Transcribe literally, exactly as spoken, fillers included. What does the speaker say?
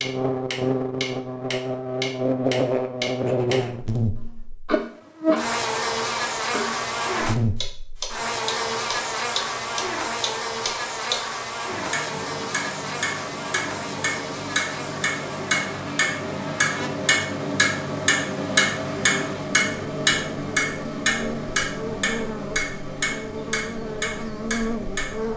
(no speech)